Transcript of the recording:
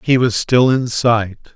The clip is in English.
He was still in sight.